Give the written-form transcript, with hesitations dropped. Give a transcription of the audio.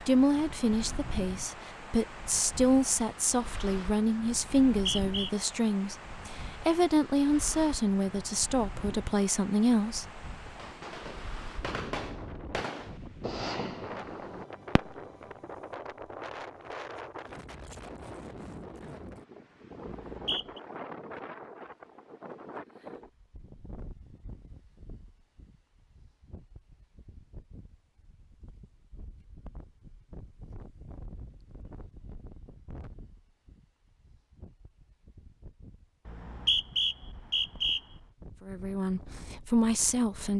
Dimwell had finished the piece, but still sat softly running his fingers over the strings, evidently uncertain whether to stop or to play something else. For everyone, for myself and